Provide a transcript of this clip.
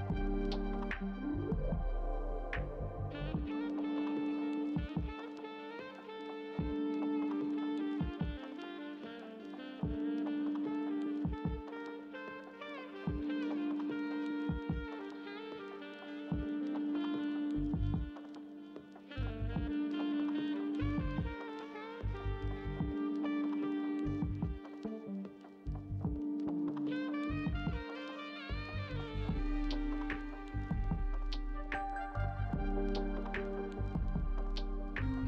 (no speech)